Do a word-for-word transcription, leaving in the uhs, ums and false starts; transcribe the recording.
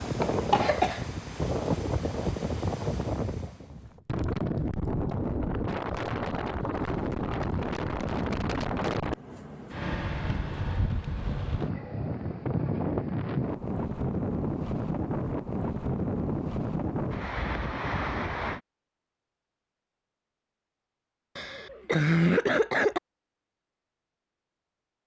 (no speech)